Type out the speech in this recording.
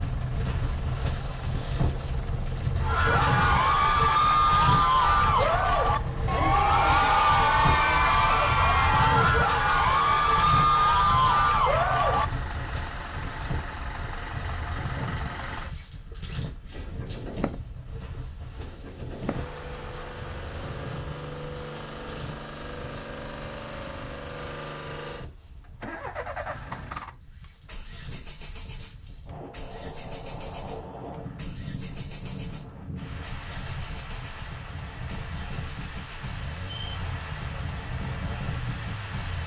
(no speech)